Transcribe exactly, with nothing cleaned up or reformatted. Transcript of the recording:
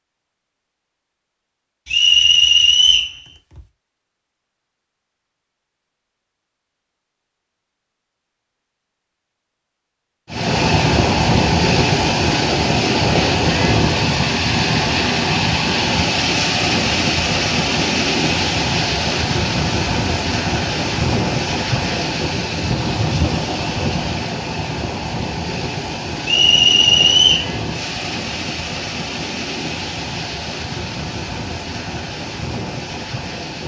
(no speech)